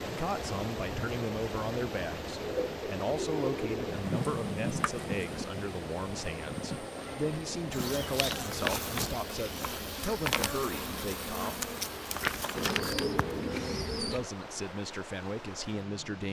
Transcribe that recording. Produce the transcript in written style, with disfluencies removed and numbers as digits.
caught some by turning them over on their backs, and also located a number of nests of eggs under the warm sands. Then he seemed to recollect himself and stopped suddenly. "Tell them to hurry," begged Tom. "Doesn't it?" said Mr. Fenwick as he and Mr.